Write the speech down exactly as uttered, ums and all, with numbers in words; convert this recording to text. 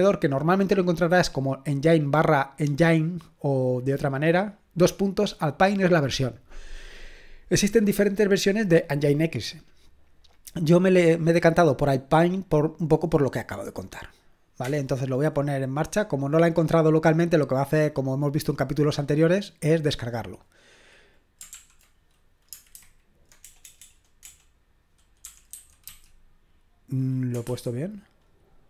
que normalmente lo encontrarás como engine barra engine o de otra manera, dos puntos, Alpine es la versión. Existen diferentes versiones de Nginx. Yo me, le, me he decantado por Alpine por, un poco por lo que acabo de contar, ¿vale? Entonces lo voy a poner en marcha. Como no lo he encontrado localmente, lo que va a hacer, como hemos visto en capítulos anteriores, es descargarlo. ¿Lo he puesto bien?